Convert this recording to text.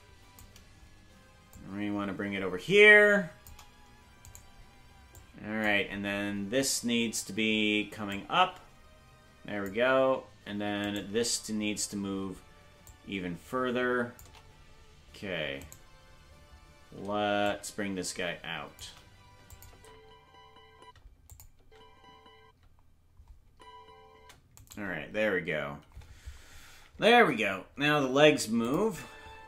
We want to bring it over here. Alright, and then this needs to be coming up. There we go. And then this needs to move even further. Okay. Let's bring this guy out. Alright, there we go. There we go. Now the legs move.